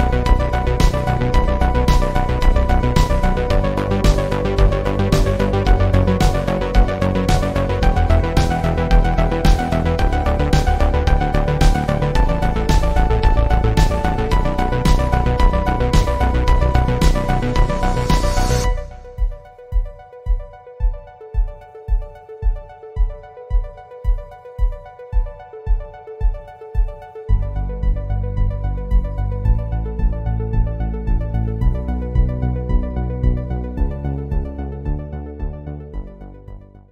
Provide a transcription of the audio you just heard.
(no speech)